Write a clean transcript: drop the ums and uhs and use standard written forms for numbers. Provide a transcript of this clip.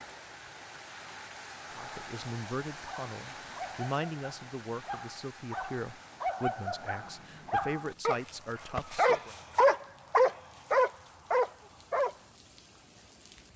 It was an inverted tunnel, reminding us of the work of the Sylvia Plath woodman's axe. The favorite sites are tufts of